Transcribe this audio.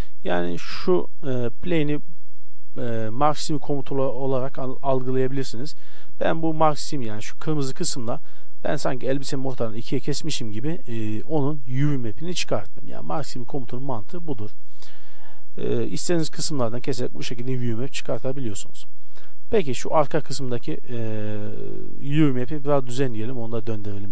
Yani şu plane'i Maxim komutu olarak algılayabilirsiniz. Ben bu Maxim, yani şu kırmızı kısımda ben sanki elbise mortarını ikiye kesmişim gibi onun UV map'ini çıkarttım. Yani Maxim komutunun mantığı budur. İstediğiniz kısımlardan keserek bu şekilde UV map çıkartabiliyorsunuz. Peki şu arka kısımdaki UV map'i biraz düzenleyelim, onu da döndürelim.